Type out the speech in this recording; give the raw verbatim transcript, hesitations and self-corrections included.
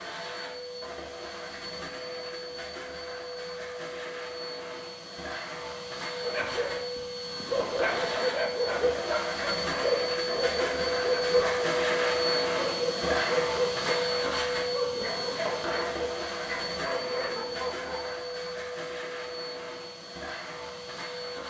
(no speech)